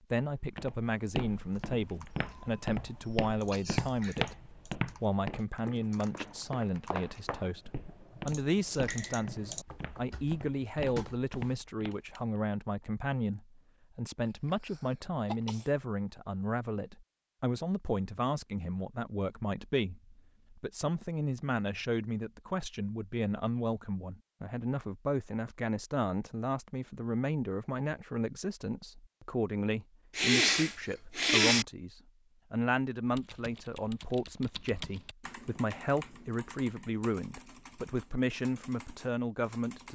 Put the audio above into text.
Then I picked up a magazine from the table and attempted to while away the time with it, while my companion munched silently at his toast. Under these circumstances, I eagerly hailed the little mystery which hung around my companion, and spent much of my time in endeavouring to unravel it. I was on the point of asking him what that work might be, but something in his manner showed me that the question would be an unwelcome one. I had enough of both in Afghanistan to last me for the remainder of my natural existence. Accordingly, in the troop ship Orontes, and landed a month later on Portsmouth Jetty, with my health irretrievably ruined, but with permission from a paternal government to